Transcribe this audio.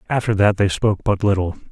After that they spoke but little.